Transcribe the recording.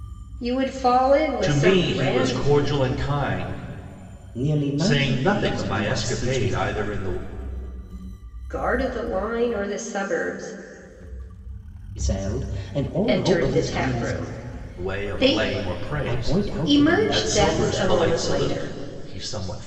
You would fall in with some random... To me, he was cordial and kind, saying nothing of my escapade either in the guard of the line or the suburbs. Entered the tap room. Way of blame or praise. Emerged then a moment later. He somewhat